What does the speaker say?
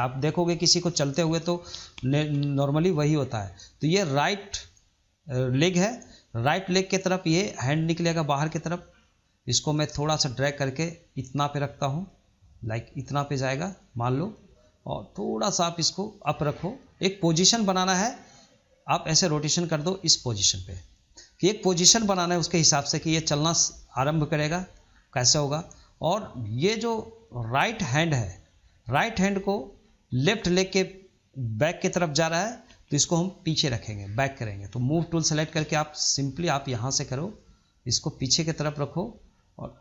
आप देखोगे किसी को चलते हुए तो नॉर्मली वही होता है। तो ये राइट लेग है, राइट लेग की तरफ ये हैंड निकलेगा बाहर की तरफ। इसको मैं थोड़ा सा ड्रैग करके इतना पे रखता हूँ, लाइक इतना पे जाएगा मान लो, और थोड़ा सा आप इसको अप रखो। एक पोजीशन बनाना है, आप ऐसे रोटेशन कर दो इस पोजीशन पे, कि एक पोजीशन बनाना है उसके हिसाब से कि ये चलना आरंभ करेगा कैसे होगा। और ये जो राइट हैंड है, राइट हैंड को लेफ्ट लेग के बैक की तरफ जा रहा है, तो इसको हम पीछे रखेंगे, बैक करेंगे। तो मूव टूल सेलेक्ट करके आप सिंपली आप यहाँ से करो, इसको पीछे की तरफ रखो और